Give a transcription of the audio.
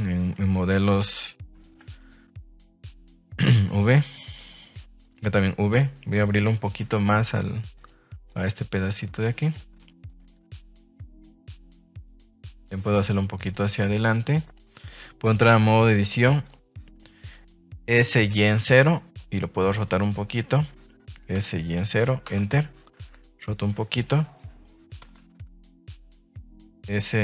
en modelos V. Yo también V. Voy a abrirlo un poquito más a este pedacito de aquí. También puedo hacerlo un poquito hacia adelante. Puedo entrar a modo de edición. S y en 0. Y lo puedo rotar un poquito. S y en 0. Enter. Roto un poquito. S